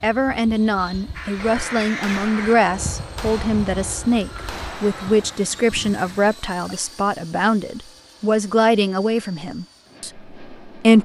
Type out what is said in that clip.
Ever and anon, a rustling among the grass told him that a snake, with which description of reptile the spot abounded, was gliding away from him.